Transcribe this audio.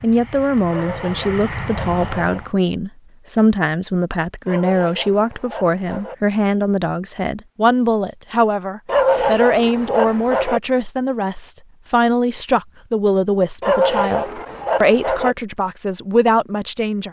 And yet there were moments when she looked the tall, proud queen. Sometimes, when the path grew narrow, she walked before him, her hand on the dog's head. One bullet, however, better aimed or more treacherous than the rest, finally struck the will-o'-the-wisp of the child. There were 8 cartridge boxes without much danger.